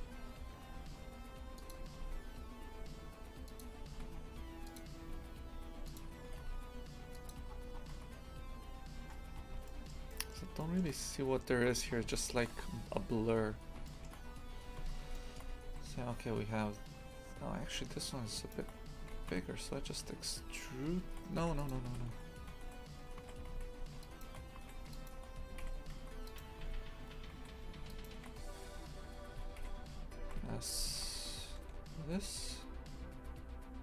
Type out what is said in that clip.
So don't really see what there is here, just like a blur. So okay, we have, oh actually this one is a bit bigger, so I just extrude, no. As this.